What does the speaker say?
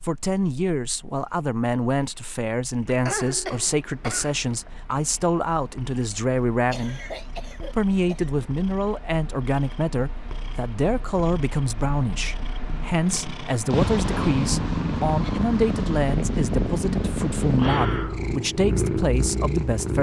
For 10 years, while other men went to fairs and dances or sacred processions, I stole out into this dreary ravine, permeated with mineral and organic matter, that their color becomes brownish. Hence, as the waters decrease, on inundated lands is deposited fruitful mud, which takes the place of the best